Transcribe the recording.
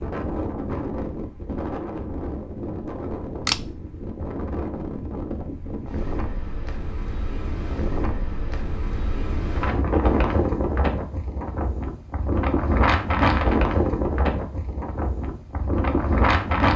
(no speech)